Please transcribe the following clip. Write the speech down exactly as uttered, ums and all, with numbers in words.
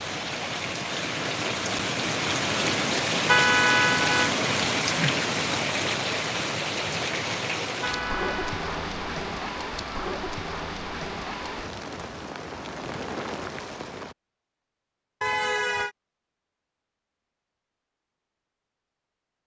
(no speech)